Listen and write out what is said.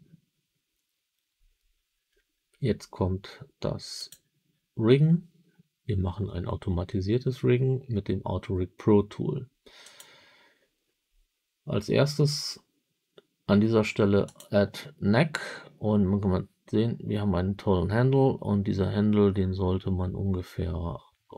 Jetzt kommt das Riggen. Wir machen ein automatisiertes Riggen mit dem Autorig Pro Tool. Als erstes an dieser Stelle Add Neck und man kann sehen, wir haben einen tollen Handle und dieser Handle, den sollte man ungefähr